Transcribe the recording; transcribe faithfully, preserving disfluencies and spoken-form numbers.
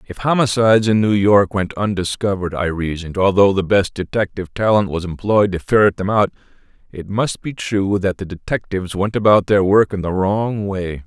If homicides in New York went undiscovered, I reasoned, although the best detective talent was employed to ferret them out, it must be true that the detectives went about their work in the wrong way.